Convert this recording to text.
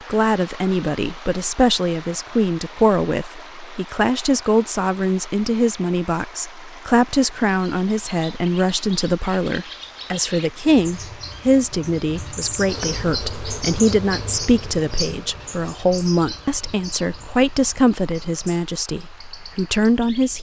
glad of anybody, but especially of his queen, to quarrel with. He clashed his gold sovereigns into his money box, clapped his crown on his head, and rushed into the parlor. As for the king, his dignity was greatly hurt, and he did not speak to the page for a whole month. The last answer quite discomfited his majesty, who turned on his